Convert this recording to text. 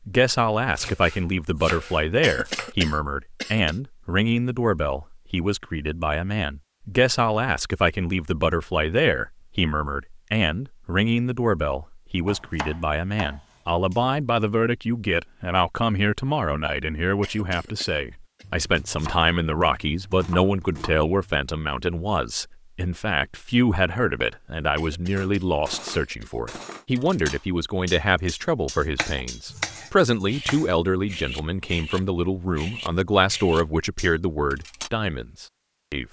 "Guess I'll ask if I can leave the butterfly there," he murmured, and, ringing the doorbell, he was greeted by a man. "Guess I'll ask if I can leave the butterfly there," he murmured, and, ringing the doorbell, he was greeted by a man. "I'll abide by the verdict you get, and I'll come here tomorrow night and hear what you have to say. I spent some time in the Rockies, but no one could tell where Phantom Mountain was. In fact, few had heard of it, and I was nearly lost searching for it." He wondered if he was going to have his trouble for his pains. Presently, 2 elderly gentlemen came from the little room, on the glass door of which appeared the word "Diamonds."